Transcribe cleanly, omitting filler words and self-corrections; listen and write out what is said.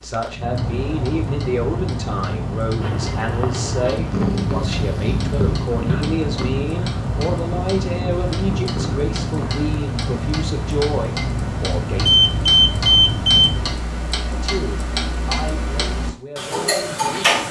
Such had been even in the olden time, Romans annals say, was she a matron of Cornelia's mien, or the light air of Egypt's graceful queen, profuse of joy, or gay. 2.